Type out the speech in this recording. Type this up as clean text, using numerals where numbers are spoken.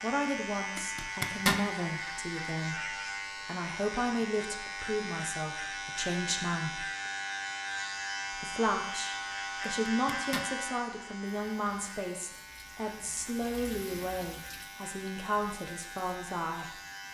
What I did once, I can never do again, and I hope I may live to prove myself a changed man. The flash, which had not yet subsided from the young man's face, ebbed slowly away as he encountered his father's eye.